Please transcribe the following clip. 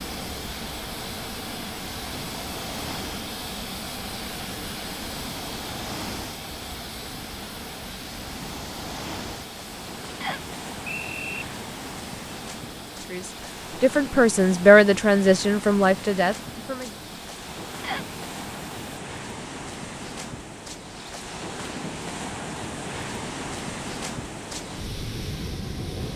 Different persons bear the transition from life to death.